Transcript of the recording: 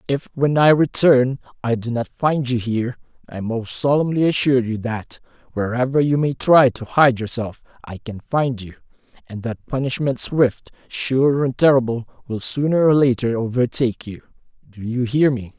If when I return I do not find you here, I most solemnly assure you that, wherever you may try to hide yourself, I can find you, and that punishment swift, sure and terrible will sooner or later overtake you. Do you hear me?"